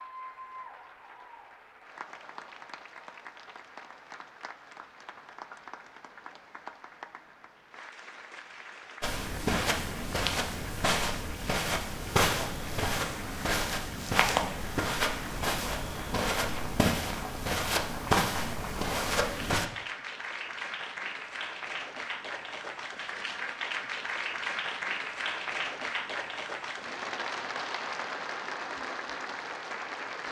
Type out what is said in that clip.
(no speech)